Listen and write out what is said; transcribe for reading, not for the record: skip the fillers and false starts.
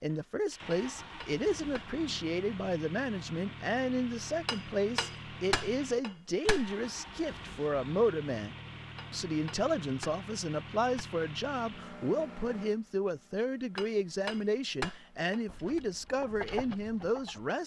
In the first place, it isn't appreciated by the management, and in the second place, it is a dangerous gift for a motorman. So the intelligence office and applies for a job, we'll put him through a third-degree examination, and if we discover in him those